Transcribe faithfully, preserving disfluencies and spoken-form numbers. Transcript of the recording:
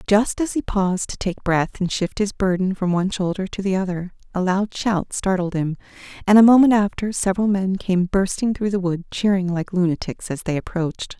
Just as he paused to take breath and shift his burden from one shoulder to the other, a loud shout startled him, and a moment after several men came bursting through the wood, cheering like lunatics as they approached.